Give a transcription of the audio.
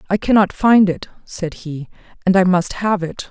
"I cannot find it," said he, "and I must have it."